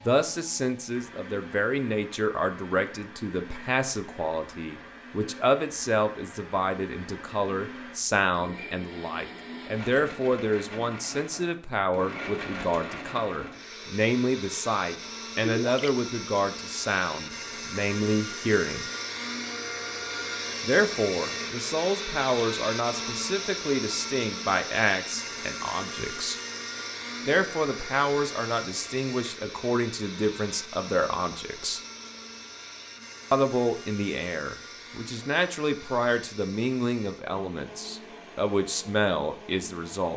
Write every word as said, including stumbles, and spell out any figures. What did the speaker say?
Thus the senses of their very nature are directed to the passive quality, which of itself is divided into color, sound, and light, and therefore there is one sensitive power with regard to color, namely the sight, and another with regard to sound, namely hearing. Therefore, the soul's powers are not specifically distinct by acts and objects. Therefore, the powers are not distinguished according to the difference of their objects. Audible in the air, which is naturally prior to the mingling of elements, of which smell is the result.